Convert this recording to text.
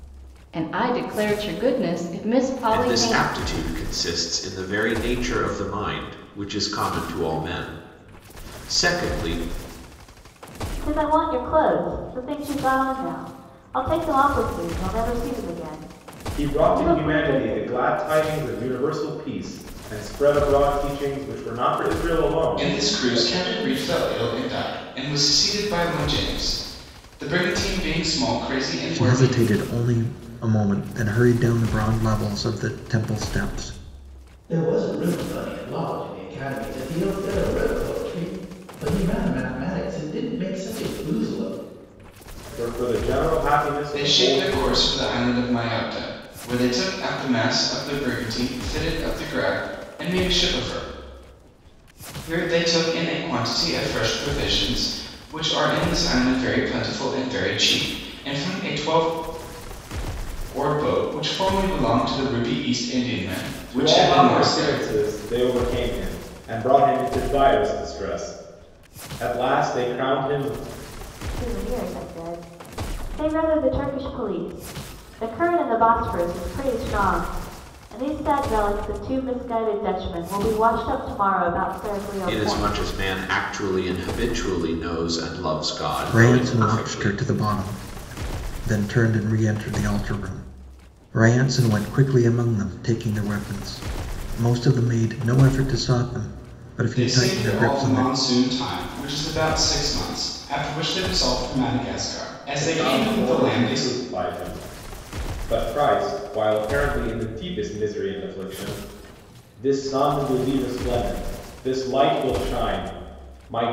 And I declare it your goodness if Miss Polly... And this aptitude consists in the very nature of the mind, which is common to all men. Secondly... Because I want your clothes, the things you've got on now. I'll take them off with you, and I'll never see them again. He brought to humanity the glad tidings of universal peace, and spread abroad teachings which were not for Israel alone. In this cruise, Captain Reed fell ill and died, and was succeeded by Lord James. The brigantine being small, crazy, and worthy... She hesitated only a moment, then hurried down the broad levels of the temple steps. There was a room of money and knowledge in the academy that the old fellow wrote poetry, but he ran mathematics and didn't make such a fool of it. For the general happiness... They shaped their course for the island of Mayota, where they took out the mast of the brigantine, fitted up the grab, and made a ship of her. Here they took in a quantity of fresh provisions, which are in this island very plentiful and very cheap, and from a 12-oared boat, which formerly belonged to the Ruby East Indiaman, which had been more experiences, they overcame him, and brought him into direst distress. At last they crowned him... Souvenirs, I said. Say rather the Turkish police. The current in the Bosphorus is pretty strong, and these sad relics of 2 misguided Dutchmen will be washed up tomorrow about Saraglio Point. Inasmuch as man actually and habitually knows and loves God. Riance watched her to the bottom, then turned and re-entered the altar room. Riance went quickly among them, taking their weapons. Most of them made no effort to stop him, but a few tightened their grips on their... monsoon time, which is about 6 months, after which they resolved for Madagascar. As they came into the land, they supplied him. But Christ, while apparently in the deepest misery and affliction, this sun will be resplendent, this light will shine,